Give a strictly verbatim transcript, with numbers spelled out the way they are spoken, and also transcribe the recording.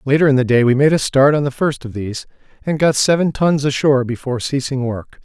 Later in the day we made a start on the first of these and got seven tons ashore before ceasing work.